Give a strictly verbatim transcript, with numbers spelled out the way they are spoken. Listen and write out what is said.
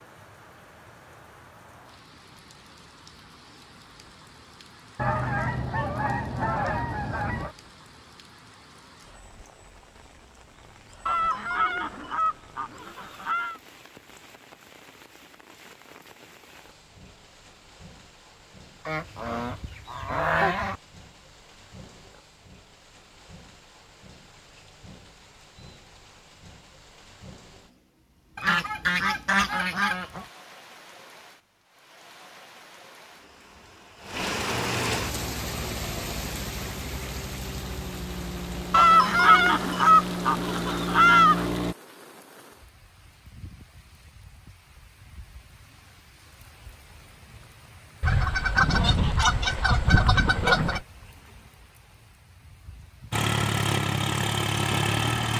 (no speech)